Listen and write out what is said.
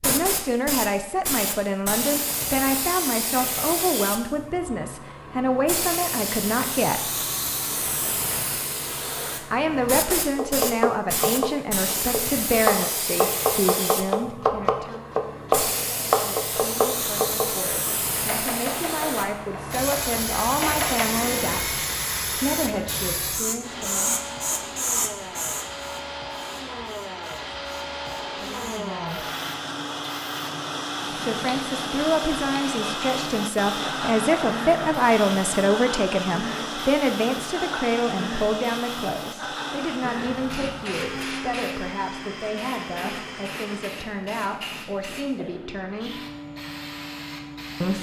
But no sooner had I set my foot in London than I found myself overwhelmed with business, and away from it I could not get. I am the representative now of an ancient and respected baronetcy, he resumed in a tone and to make you my wife would so offend all my family that never had she experienced Sir Francis threw up his arms and stretched himself as if a fit of idleness had overtaken him, then advanced to the cradle and pulled down the clothes. They did not even take you. Better, perhaps, that they had, though, as things have turned out, or seem to be turning.